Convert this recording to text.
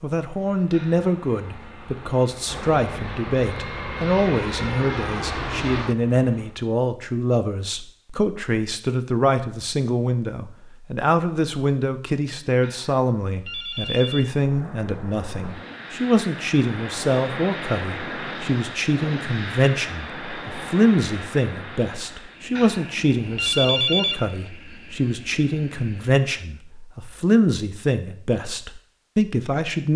For that horn did never good, but caused strife and debate, and always in her days she had been an enemy to all true lovers. Coat-tray stood at the right of the single window, and out of this window Kitty stared solemnly at everything and at nothing. She wasn't cheating herself or Cutty. She was cheating convention, a flimsy thing at best. She wasn't cheating herself or Cutty. She was cheating convention, a flimsy thing at best. Think if I should